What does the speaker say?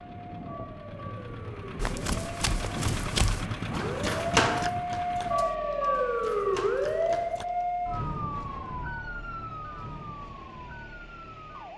(no speech)